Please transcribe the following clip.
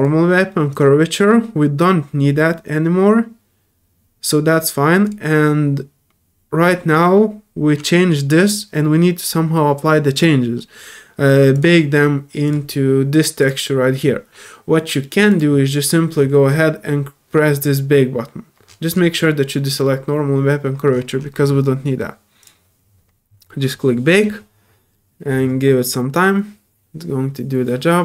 normal weapon curvature. We don't need that anymore, so that's fine. And right now we change this, and we need to somehow apply the changes, bake them into this texture right here. What you can do is just simply go ahead and press this bake button. Just make sure that you deselect normal weapon curvature, because we don't need that. Just click bake and give it some time. It's going to do the job.